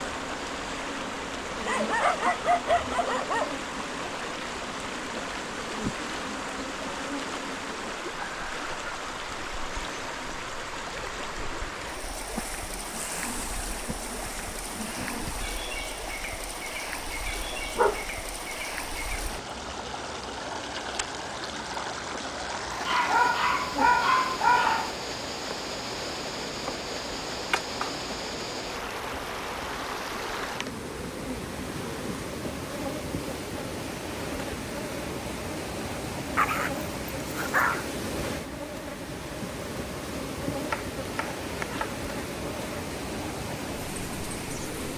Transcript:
(no speech)